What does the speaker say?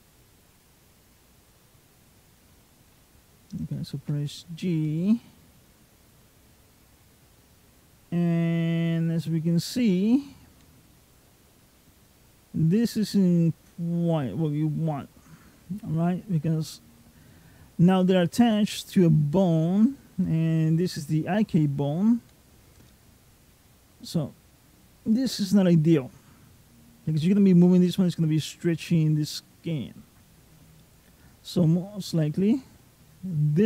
Okay, so press G. And as we can see, this isn't quite what we want, all right? Because now they're attached to a bone, and this is the IK bone. So this is not ideal, because you're going to be moving this one, it's going to be stretching the skin. So most likely, this